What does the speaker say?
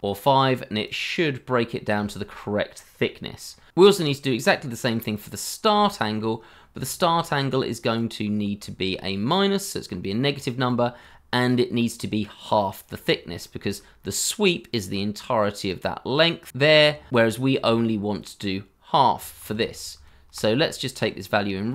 or 5, and it should break it down to the correct thickness. We also need to do exactly the same thing for the start angle, but the start angle is going to need to be a minus, so it's going to be a negative number, and it needs to be half the thickness because the sweep is the entirety of that length there, whereas we only want to do half for this. So let's just take this value and